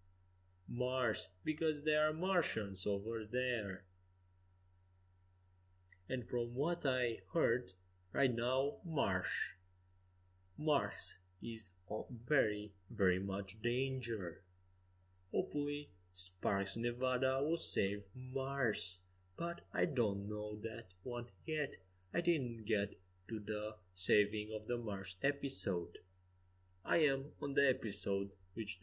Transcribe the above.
Mars, because there are Martians over there. And from what I heard, right now, Mars is very, very much danger. Hopefully, Sparks Nevada will save Mars, but I don't know that one yet. I didn't get to the saving of the Mars episode. I am on the episode which